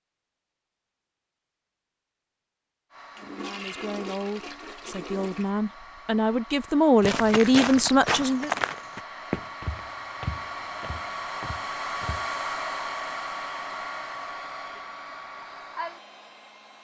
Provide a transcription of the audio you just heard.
The man is growing old, said the old man, and I would give them all if I had even so much as this.